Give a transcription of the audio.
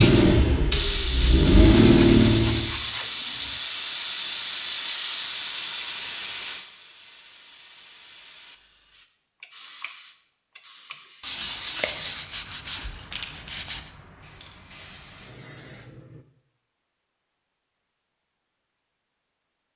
(no speech)